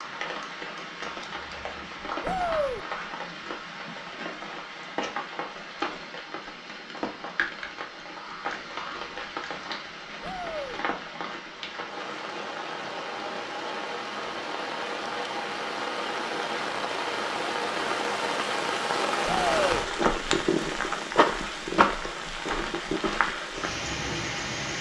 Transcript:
(no speech)